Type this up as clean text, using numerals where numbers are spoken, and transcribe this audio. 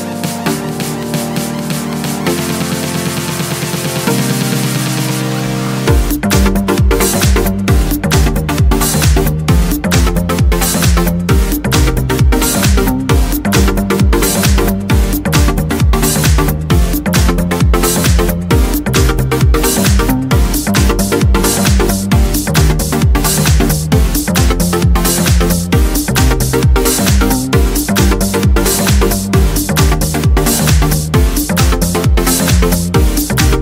(no speech)